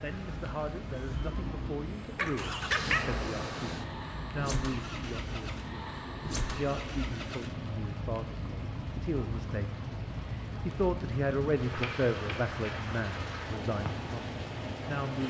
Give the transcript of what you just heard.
Then, Mr. Harding, there is nothing before you but ruin, said the Archdeacon, now moved beyond all endurance. The Archdeacon thought that he was farcical, but he was mistaken. He thought that he had already fought over a vacillating man, resigned to promise, now moved